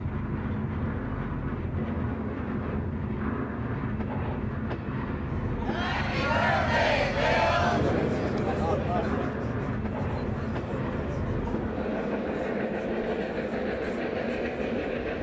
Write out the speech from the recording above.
(no speech)